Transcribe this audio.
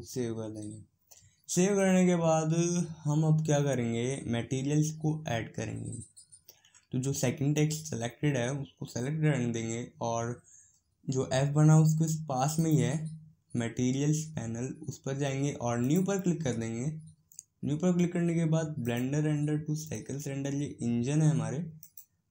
Save कर देंगे। Save करने के बाद हम अब क्या करेंगे, मटेरियल्स को ऐड करेंगे। तो जो सेकंड टेक्स्ट सेलेक्टेड है उसको सेलेक्ट करने देंगे और जो F बना उसके पास में ही है मटेरियल्स पैनल, उस पर जाएंगे और न्यू पर क्लिक कर देंगे। न्यू पर क्लिक करने के बाद blender render to cycles render, ये इंजन है हमारे,